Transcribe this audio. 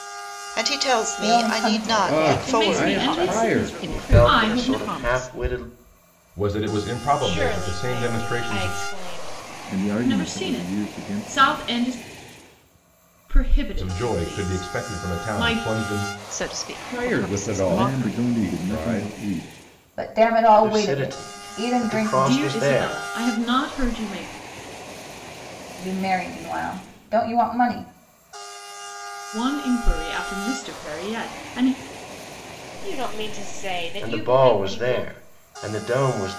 And he tells me I need not look forward. I am tired. He felt in a sort of half-witted... Was that it was improbable that the same demonstrations... And the arguments that were used against South End is prohibitive. Some joy could be expected from a town plunged in... So to speak. Tired with it all. But damn it all, wait a minute. Even drink... Dear Isabella, I have not heard you make... You married me, Lyle. Don't you want money? One inquiry after Mr. Perriette, and he... You don't mean to say that you... And the ball was there, and the dome was